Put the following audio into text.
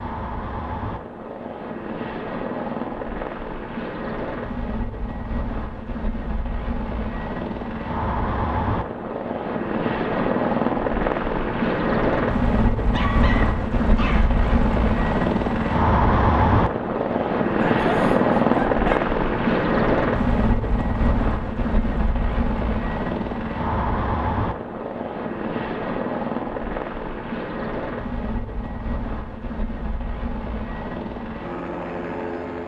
(no speech)